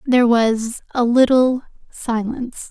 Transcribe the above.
There was a little silence.